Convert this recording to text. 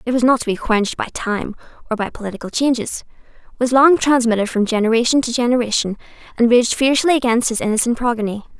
It was not to be quenched by time or by political changes, was long transmitted from generation to generation, and raged fiercely against his innocent progeny.